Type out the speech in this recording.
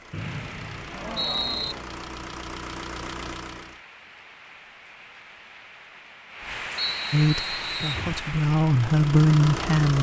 Kate, the hot brown hair burning hand